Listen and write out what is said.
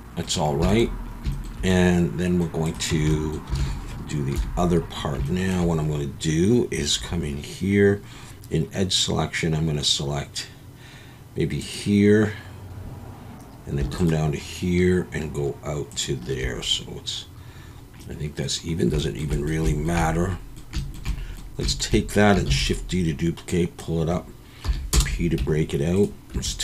It's all right. And then we're going to do the other part. Now what I'm going to do is come in here in edge selection. I'm going to select maybe here and then come down to here and go out to there. So it's, I think that's even, doesn't even really matter. Let's take that and Shift D to duplicate, pull it up, P to break it out. Let's